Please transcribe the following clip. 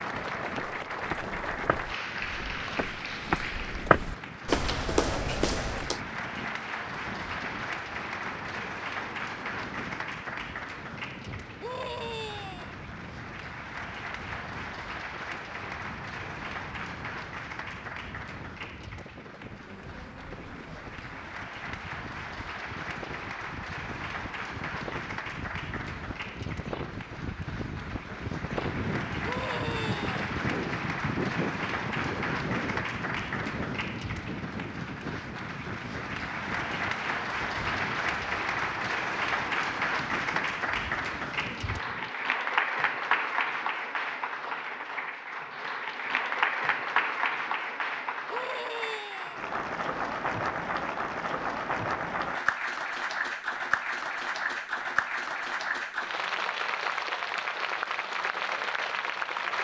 (no speech)